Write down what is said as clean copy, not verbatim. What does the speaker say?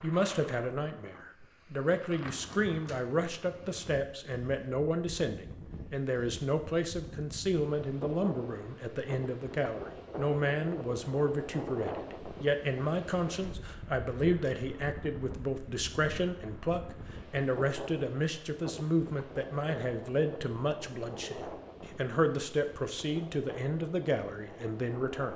You must have had a nightmare. Directly you screamed, I rushed up the steps and met no one descending, and there is no place of concealment in the lumber room at the end of the gallery. No man was more vituperated. Yet in my conscience I believe that he acted with both discretion and pluck, and arrested a mischievous movement that might have led to much bloodshed, and heard the step proceed to the end of the gallery and then return.